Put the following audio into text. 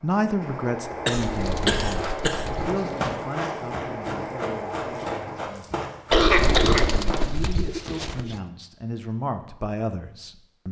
Neither regrets anything of the past. It feels like the final outcome of the beauty is still pronounced and is remarked by others.